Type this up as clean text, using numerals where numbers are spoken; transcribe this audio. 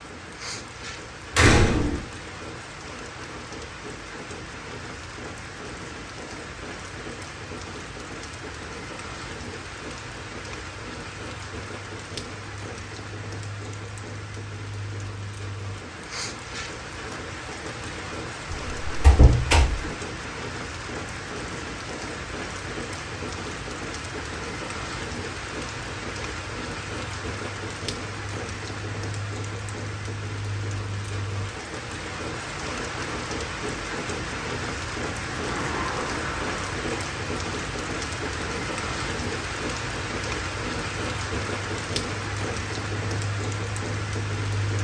(no speech)